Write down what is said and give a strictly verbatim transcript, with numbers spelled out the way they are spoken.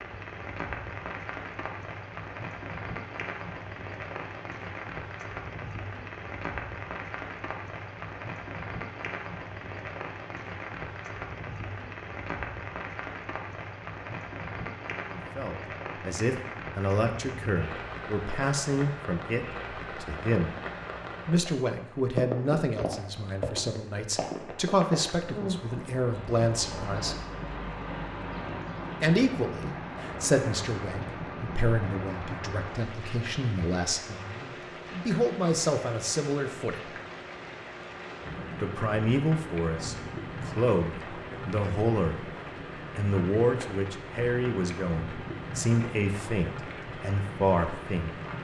As if an electric current were passing from it to him. Mister Wang, who had had nothing else in his mind for several nights, took off his spectacles with an air of bland surprise. And equally, said Mister Wang, preparing the way to direct application in the last line, behold myself on a similar footing. The primeval forest clothed the whole earth, and the war to which Harry was going seemed a faint and far thing.